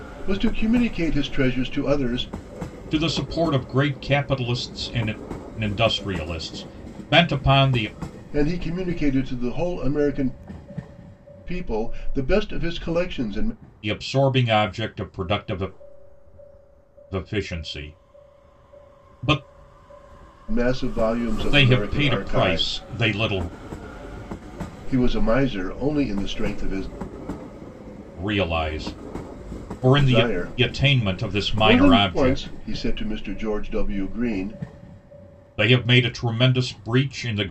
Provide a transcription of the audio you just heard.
was to communicate his treasures to others, to the support of great capitalists and industrialists, bent upon the... And he communicated to the whole American people the best of his collections and the absorbing object of productive efficiency. But massive volumes of they American have paid archives. A price they little. He was a miser only in the strength of his realize, or in the attainment of this minor object. Once, he said to Mr. George W. Green, they have made a tremendous breach in the